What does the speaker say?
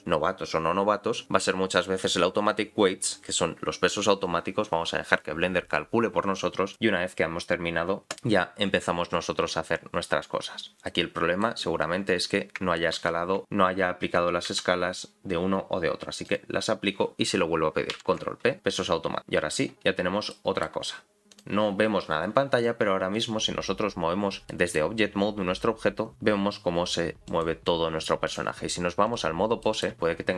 novatos o no novatos, va a ser muchas veces el Automatic Weights, que son los pesos automáticos. Vamos a dejar que Blender calcule por nosotros y una vez que hemos terminado ya empezamos nosotros a hacer nuestras cosas. Aquí el problema seguramente es que no haya escalado, no haya aplicado las escalas de uno o de otro, así que las aplico y se lo vuelvo a pedir. Control P, pesos automáticos. Y ahora sí, ya tenemos otra cosa. No vemos nada en pantalla, pero ahora mismo si nosotros movemos desde Object Mode nuestro objeto, vemos cómo se mueve todo nuestro personaje. Y si nos vamos al modo pose, puede que tengamos